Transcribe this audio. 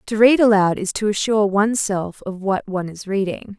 To read aloud is to assure oneself of what one is reading.